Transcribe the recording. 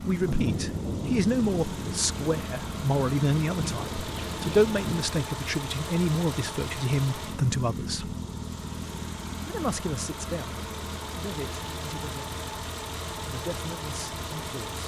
We repeat, he is no more square morally than any other type, so don't make the mistake of attributing any more of this virtue to him than to others. When a muscular sits down, he does it as he does it, with a definiteness and force.